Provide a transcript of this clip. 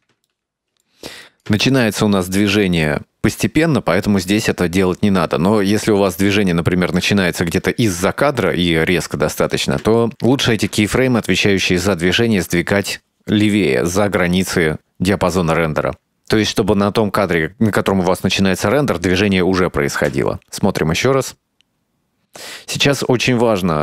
Начинается у нас движение постепенно, поэтому здесь это делать не надо. Но если у вас движение, например, начинается где-то из-за кадра и резко достаточно, то лучше эти кейфреймы, отвечающие за движение, сдвигать левее, за границы диапазона рендера. То есть, чтобы на том кадре, на котором у вас начинается рендер, движение уже происходило. Смотрим еще раз. Сейчас очень важно